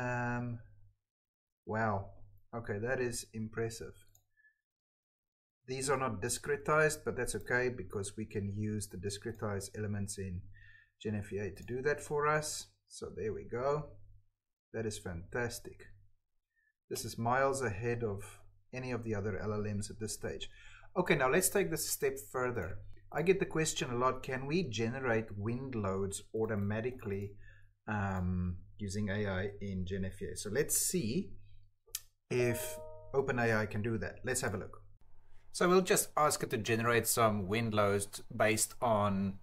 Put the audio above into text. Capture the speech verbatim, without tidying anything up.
Um, wow. Okay, that is impressive. These are not discretized, but that's okay because we can use the discretized elements in Gen F E A to do that for us. So there we go. That is fantastic. This is miles ahead of any of the other L L Ms at this stage. Okay, now let's take this a step further. I get the question a lot, can we generate wind loads automatically um, using A I in Gen F E A? So let's see if OpenAI can do that. Let's have a look. So we'll just ask it to generate some wind loads based on